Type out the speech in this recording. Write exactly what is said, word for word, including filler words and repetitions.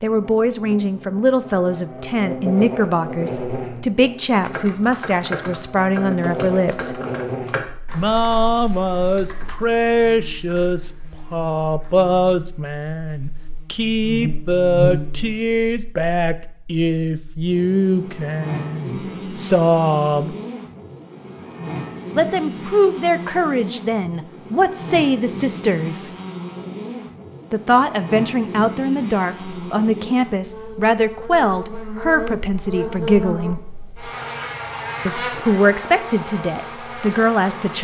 There were boys ranging from little fellows of ten in knickerbockers to big chaps whose mustaches were sprouting on their upper lips. Mama's precious, Papa's man. Keep the tears back if you can. Sob. Let them prove their courage then. What say the sisters? The thought of venturing out there in the dark on the campus rather quelled her propensity for giggling. Who were expected today? The girl asked the